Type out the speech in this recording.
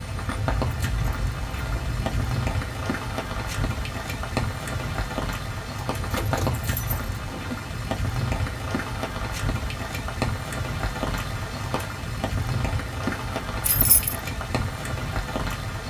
(no speech)